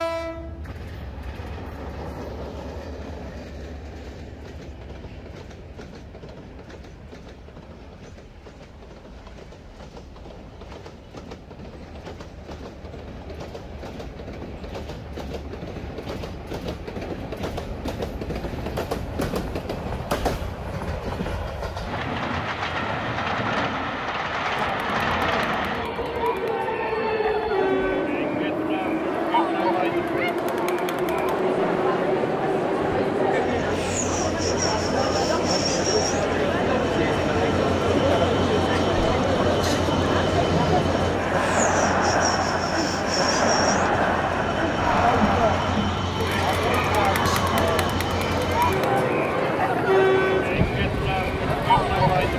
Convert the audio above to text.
(no speech)